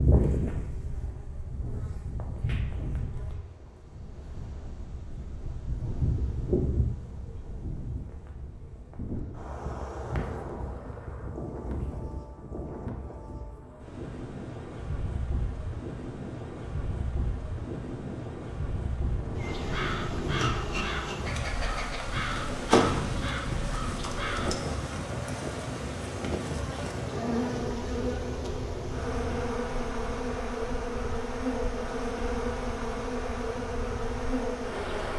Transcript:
(no speech)